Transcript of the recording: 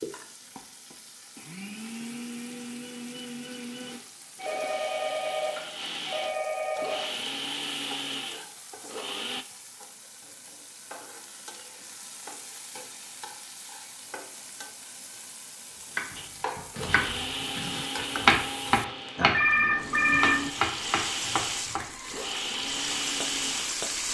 (no speech)